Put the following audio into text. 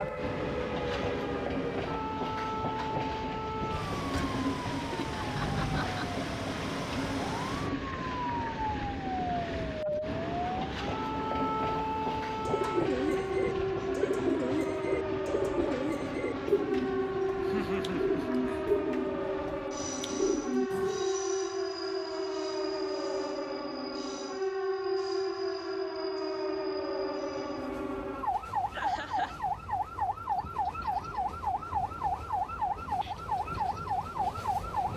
(no speech)